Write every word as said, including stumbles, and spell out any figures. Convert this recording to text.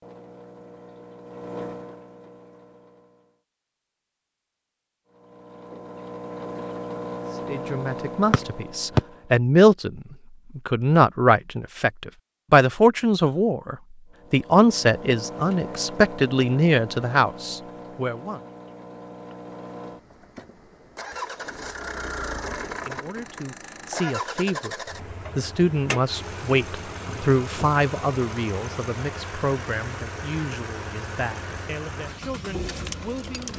A dramatic masterpiece, and Milton could not write an effective. By the fortunes of war, the onset is unexpectedly near to the house where one, in order to see a favorite, the student must wait through five other reels of a mixed program that usually is bad. The tale of their children will be